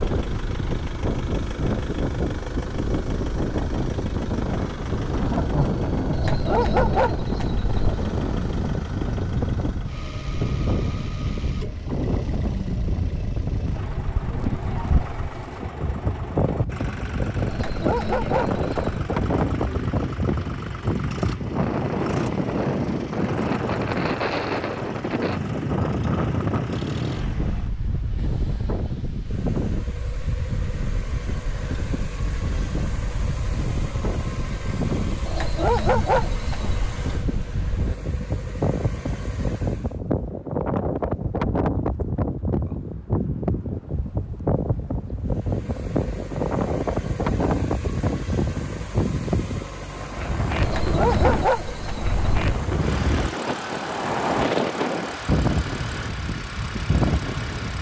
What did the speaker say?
(no speech)